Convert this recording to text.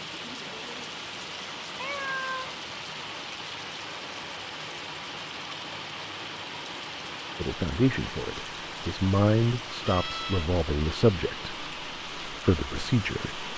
But a foundation for it, his mind stops revolving the subject for the procedure.